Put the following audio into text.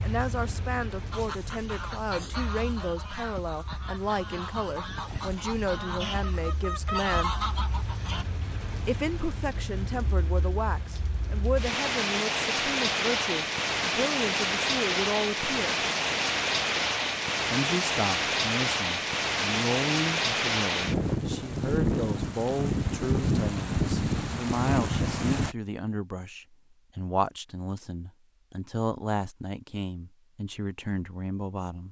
and as our span athwart a tender cloud 2 rainbows parallel, and like in colour, when Juno to her handmaid gives command: If in perfection tempered were the wax, and were the heaven in its supremest virtue, the brilliance of the seer would all appear. Then she stopped and listened, and rolling with the river, she heard those bold, true tones. For miles she sneaked through the underbrush, and watched and listened, until at last night came, and she returned to Rainbow Bottom.